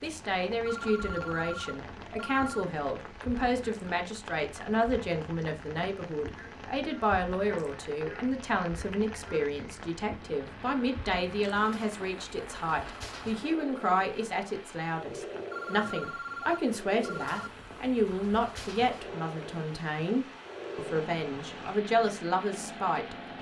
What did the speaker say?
This day there is due deliberation, a council held, composed of the magistrates and other gentlemen of the neighbourhood, aided by a lawyer or two and the talents of an experienced detective. By midday the alarm has reached its height. The hue and cry is at its loudest. Nothing, I can swear to that, and you will not forget, Mother Tontaine, of revenge, of a jealous lover's spite,